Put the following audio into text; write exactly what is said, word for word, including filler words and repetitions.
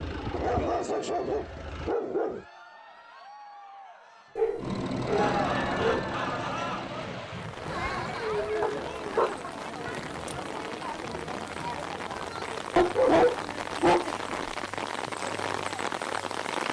(no speech)